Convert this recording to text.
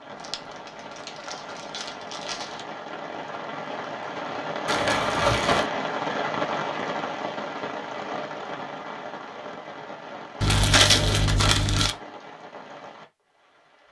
(no speech)